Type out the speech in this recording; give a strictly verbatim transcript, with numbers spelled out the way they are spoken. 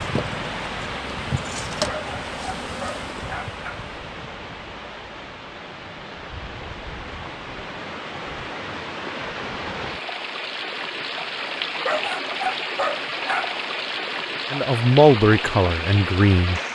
And of mulberry color and green.